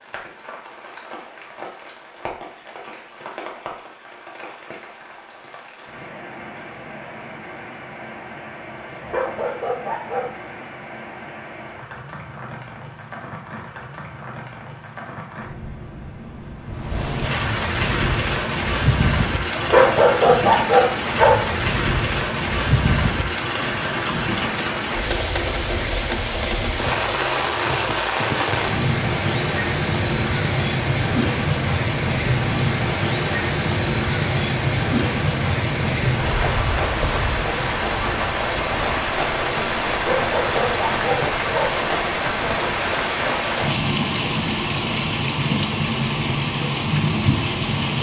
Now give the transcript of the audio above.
(no speech)